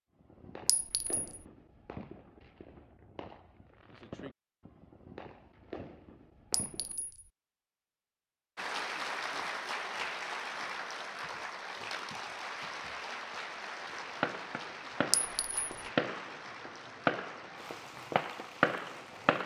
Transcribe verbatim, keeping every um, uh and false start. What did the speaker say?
(no speech)